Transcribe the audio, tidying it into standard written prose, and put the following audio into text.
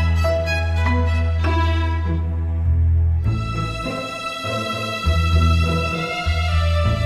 (no speech)